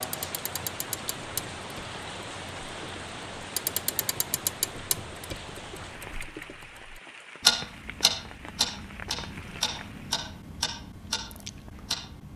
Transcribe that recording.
(no speech)